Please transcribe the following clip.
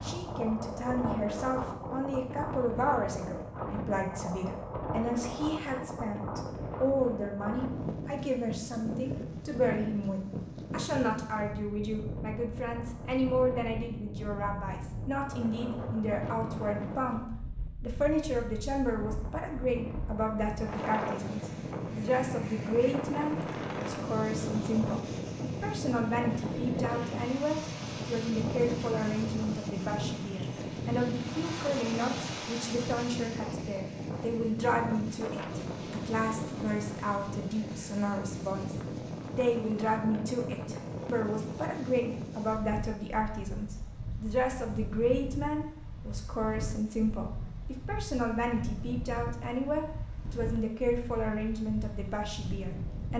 "She came to tell me herself only a couple of hours ago," replied Subida. "And as he had spent all their money, I gave her something to bury him with. I shall not argue with you, my good friends, any more than I did with your rabbis, not indeed in their outward pomp. The furniture of the chamber was but a grade above that of the artisans. The dress of the great man was coarse and simple. If personal vanity peeped out anywhere, it was in the careful arrangement of the bashikir, and of the few curling knots which the tonsure had spared. They will drive me to it!" At last burst out a deep, sonorous voice. "They will drive me to it!" The chamber was but a grade above that of the artisans. The dress of the great man was coarse and simple. If personal vanity peeped out anywhere, it was in the careful arrangement of the bashibir,